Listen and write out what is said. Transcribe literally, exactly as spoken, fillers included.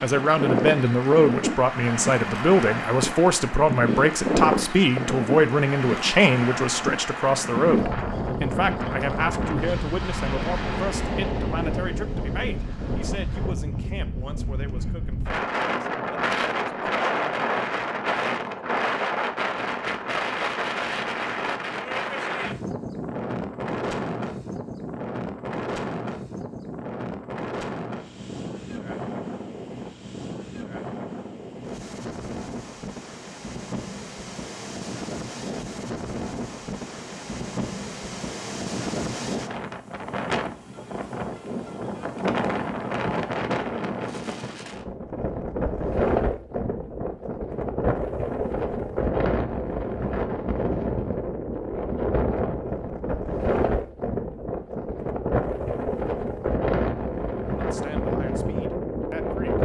As I rounded a bend in the road which brought me in sight of the building, I was forced to put on my brakes at top speed to avoid running into a chain which was stretched across the road. In fact, I have asked you here to witness and report the first interplanetary trip to be made. He said you was in camp once where they was cooking food.